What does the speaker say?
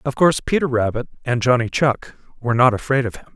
Of course, Peter Rabbit and Johnny Chuck were not afraid of him.